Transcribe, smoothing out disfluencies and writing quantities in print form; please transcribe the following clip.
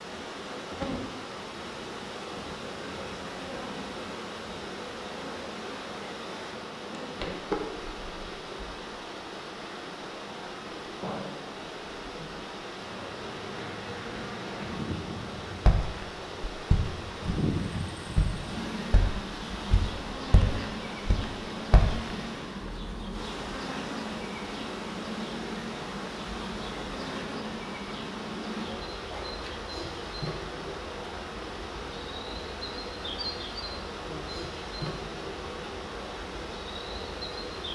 (no speech)